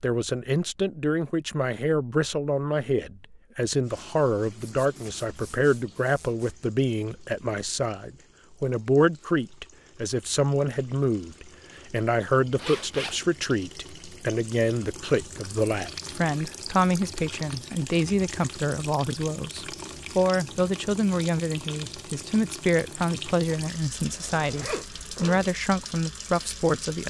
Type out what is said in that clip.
There was an instant during which my hair bristled on my head, as in the horror of the darkness I prepared to grapple with the being at my side, when a board creaked as if someone had moved, and I heard the footsteps retreat, and again the click of the latch. Friend, Tommy his patron, and Daisy the comforter of all his woes. For, though the children were younger than he, his timid spirit found his pleasure in their innocent society, and rather shrunk from the rough sports of the